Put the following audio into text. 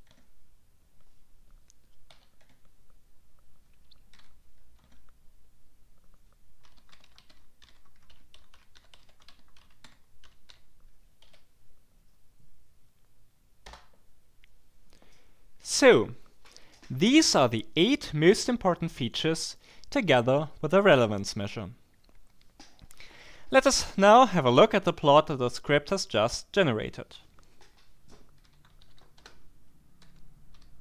So, these are the 8 most important features together with a relevance measure. Let us now have a look at the plot that the script has just generated.